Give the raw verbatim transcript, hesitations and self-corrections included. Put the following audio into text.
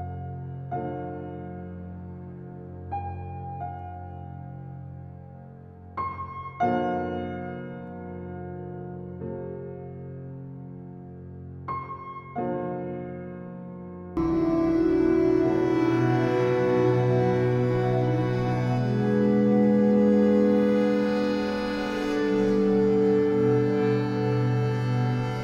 (no speech)